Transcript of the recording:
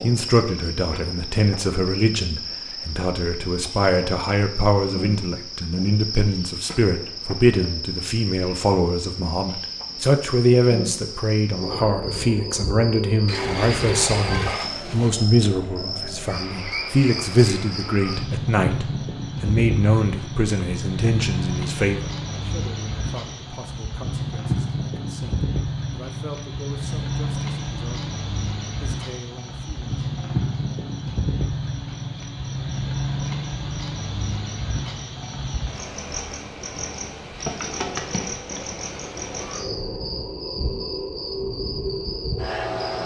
He instructed her daughter in the tenets of her religion, and taught her to aspire to higher powers of intellect and an independence of spirit forbidden to the female followers of Muhammad. Such were the events that preyed on the heart of Felix and rendered him, when I first saw him, the most miserable of his family. Felix visited the grate at night and made known to the prisoner his intentions in his favor. I shuddered when I thought of the possible consequences of my consent, but I felt that there was some justice in his argument, his tale and